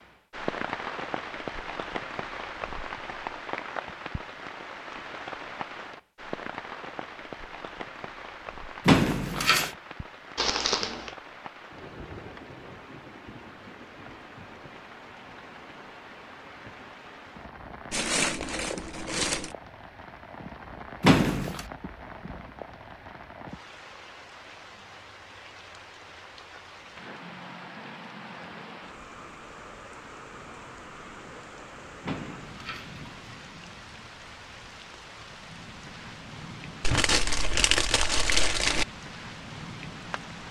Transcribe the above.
(no speech)